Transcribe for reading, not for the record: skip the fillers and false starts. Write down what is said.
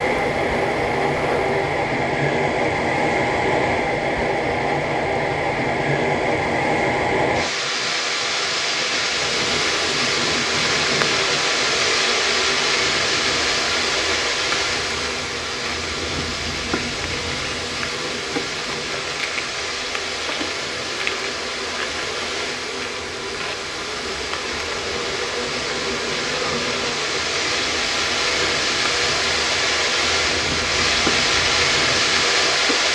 (no speech)